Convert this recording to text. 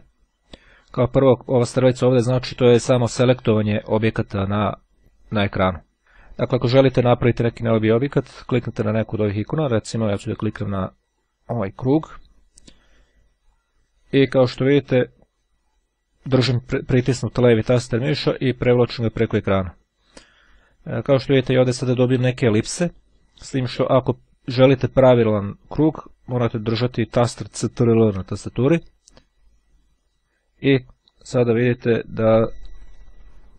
Kao prvo, ova strelica ovdje znači to je samo selektovanje objekata na ekranu. Dakle, ako želite napraviti neki novi objekat, kliknete na neku od ovih ikona, recimo ja ću da kliknem na ovaj krug. I kao što vidite, držim pritisnut levi taster miša i prevlačim ga preko ekrana. Kao što vidite, i ovdje sada dobijem neke elipse, s tim što ako želite pravilan krug, morate držati taster CTRL na tastaturi. I sada vidite da